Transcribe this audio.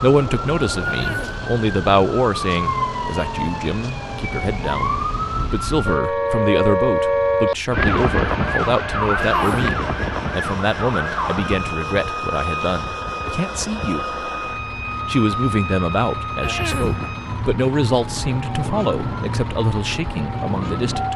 No one took notice of me, only the bow oar saying, "Is that you, Jim? Keep your head down." But Silver, from the other boat, looked sharply over and called out to know if that were me, and from that moment I began to regret what I had done. "Can't see you." She was moving them about as she spoke, but no result seemed to follow, except a little shaking among the distant